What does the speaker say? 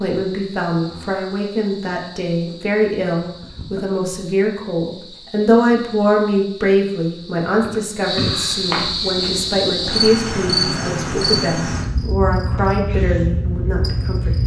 Appointment be found, for I awakened that day very ill, with a most severe cold. And though I bore me bravely, my aunts discovered it soon, when, despite my piteous pleadings, I was put to bed, where I cried bitterly and would not be comforted.